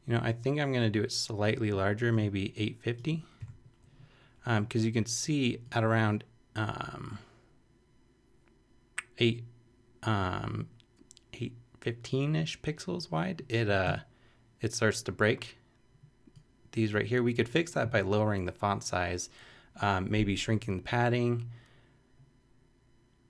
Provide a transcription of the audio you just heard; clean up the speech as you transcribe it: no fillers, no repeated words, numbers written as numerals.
You know, I think I'm going to do it slightly larger, maybe 850. Because you can see at around 815-ish pixels wide, it starts to break. These right here, we could fix that by lowering the font size, maybe shrinking the padding.